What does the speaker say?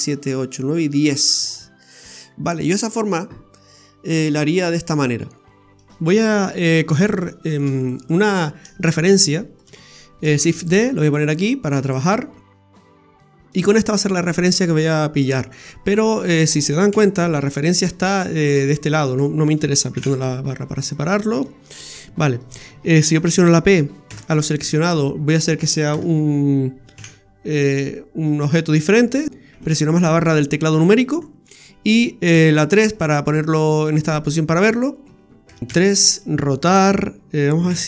7, 8, 9 y 10. Vale, yo esa forma la haría de esta manera. Voy a coger una referencia, Shift D, lo voy a poner aquí para trabajar. Y con esta va a ser la referencia que voy a pillar. Pero si se dan cuenta, la referencia está de este lado. No me interesa apretando la barra para separarlo. Vale. Si yo presiono la P a lo seleccionado, voy a hacer que sea un objeto diferente. Presionamos la barra del teclado numérico. Y la 3 para ponerlo en esta posición para verlo. 3, rotar. Vamos a ver